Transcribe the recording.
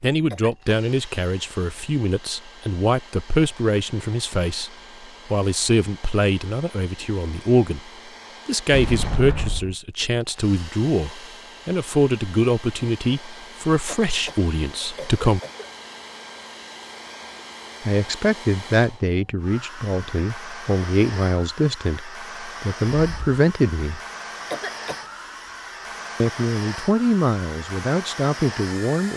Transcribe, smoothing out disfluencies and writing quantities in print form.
Then he would drop down in his carriage for a few minutes and wipe the perspiration from his face, while his servant played another overture on the organ. This gave his purchasers a chance to withdraw, and afforded a good opportunity for a fresh audience to come. I expected that day to reach Dalton, only 8 miles distant, but the mud prevented me. I went nearly 20 miles without stopping to warm